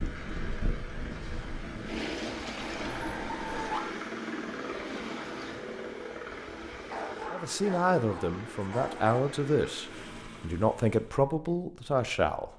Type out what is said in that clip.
Never seen either of them from that hour to this, and do not think it probable that I shall.